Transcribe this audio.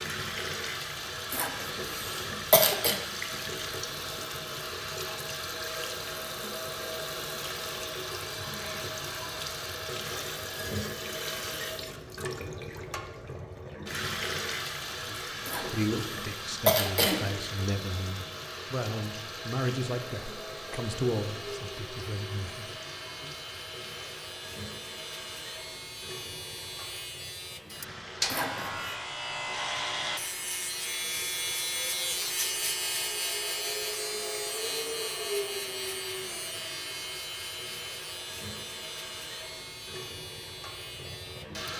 Pretty little dicks stepping in the face and never. Well, marriage is like that. Comes to all.